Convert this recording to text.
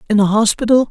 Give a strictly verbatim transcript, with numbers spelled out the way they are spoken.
in a hospital,